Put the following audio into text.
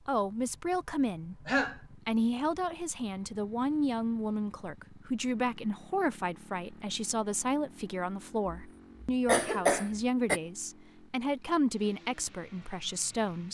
Oh, Miss Brill, come in. And he held out his hand to the one young woman clerk, who drew back in horrified fright as she saw the silent figure on the floor. New York house in his younger days, and had come to be an expert in precious stones.